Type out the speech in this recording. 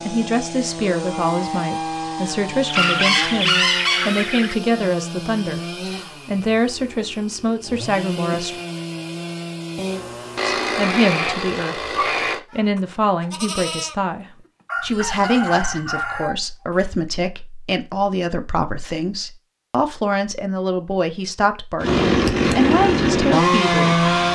And he dressed his spear with all his might, and Sir Tristram against him, and they came together as the thunder. And there Sir Tristram smote Sir Sagramore and him to the earth, and in the falling he brake his thigh. She was having lessons, of course, arithmetic, and all the other proper things. All Florence and the little boy he stopped barking, and how he just told people.